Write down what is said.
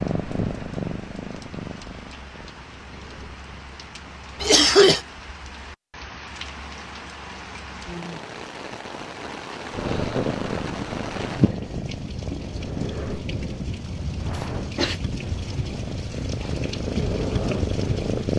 (no speech)